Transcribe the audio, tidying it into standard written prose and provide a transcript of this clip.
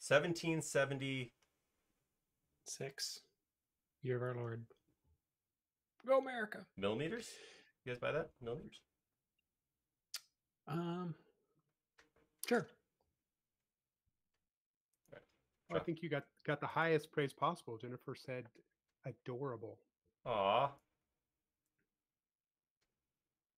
1776. Year of our Lord. Go America. Millimeters? You guys buy that? Millimeters? Sure. Right. Well, I think you got the highest praise possible. Jennifer said adorable. Aw.